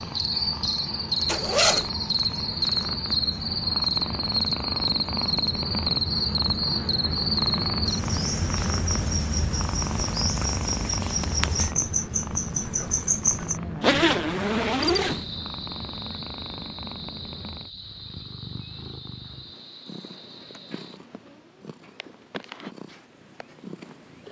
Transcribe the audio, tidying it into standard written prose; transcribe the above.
(no speech)